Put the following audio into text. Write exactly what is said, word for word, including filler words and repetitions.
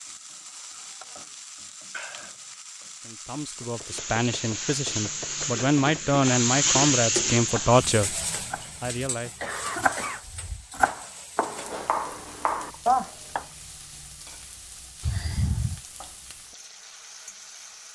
And thumbs grew up the Spanish Inquisition, but when my turn and my comrades came for torture, I realized